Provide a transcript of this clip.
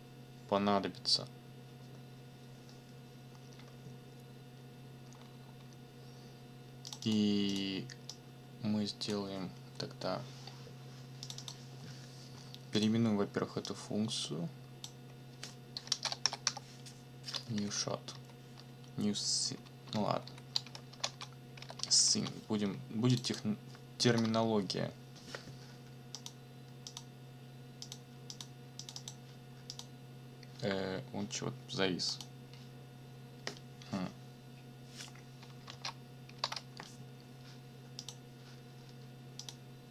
понадобится. И мы сделаем тогда, переименуем, во-первых, эту функцию newShot, ну ладно, scene, будет терминология. Он чего-то завис.